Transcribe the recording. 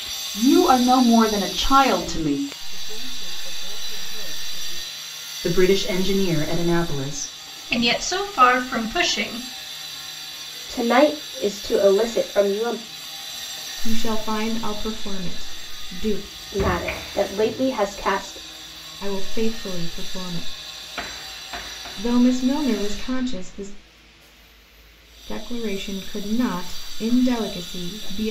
You are no more than a child to me. The British engineer at Annapolis. And yet so far from pushing. Tonight is to elicit from you a... You shall find I'll perform it. Do. Matter that lately has cast. I will faithfully perform it. Though Miss Milner was conscious this declaration could not, in delicacy, be